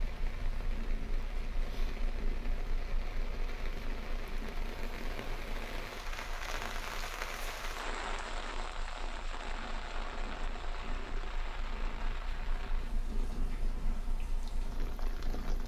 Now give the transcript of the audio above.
(no speech)